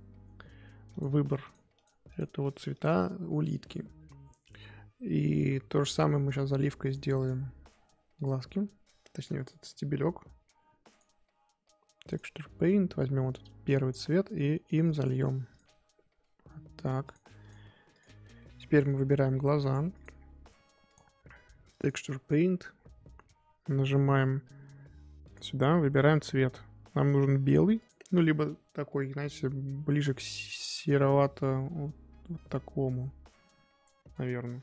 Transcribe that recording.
выбор. Это вот цвета улитки. И то же самое мы сейчас заливкой сделаем глазки. Точнее, вот этот стебелек. Texture Paint. Возьмем вот этот первый цвет и им зальем. Так. Теперь мы выбираем глаза. Texture Paint. Нажимаем сюда, выбираем цвет. Нам нужен белый. Ну, либо такой, знаете, ближе к серовато вот такому, наверное.